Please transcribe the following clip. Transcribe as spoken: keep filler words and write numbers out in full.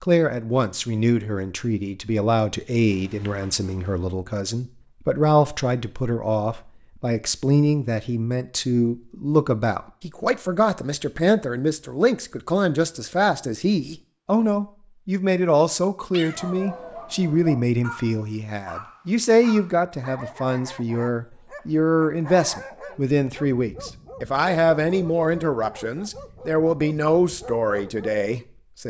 Claire at once renewed her entreaty to be allowed to aid in ransoming her little cousin, but Ralph tried to put her off by explaining that he meant to look about. He quite forgot that Mister Panther and Mister Lynx could climb just as fast as he. Oh no, you've made it all so clear to me. She really made him feel he had. You say you've got to have the funds for your, your investment within three weeks. If I have any more interruptions, there will be no story today, said